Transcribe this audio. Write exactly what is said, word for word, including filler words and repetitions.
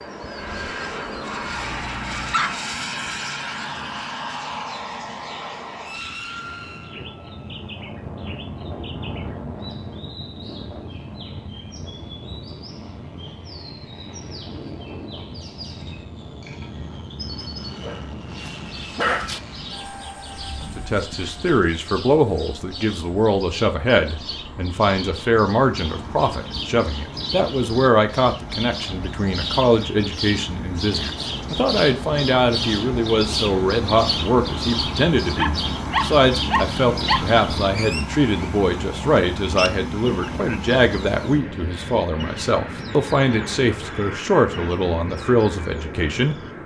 Tests his theories for blowholes that gives the world a shove ahead and finds a fair margin of profit in shoving it. That was where I caught the connection between a college education and business. I thought I'd find out if he really was so red-hot to work as he pretended to be. Besides, I felt that perhaps I hadn't treated the boy just right, as I had delivered quite a jag of that wheat to his father myself. He'll find it safe to go short a little on the frills of education,